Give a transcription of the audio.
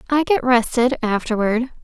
I get rested afterward.